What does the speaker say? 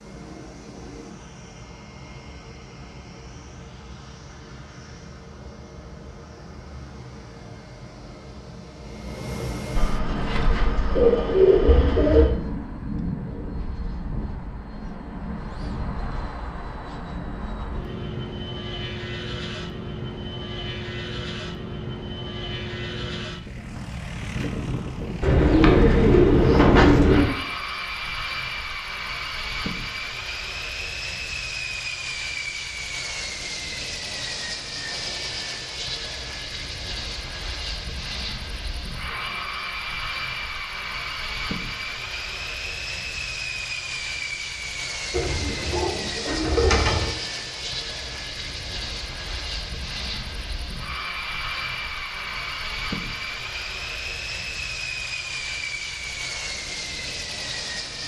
(no speech)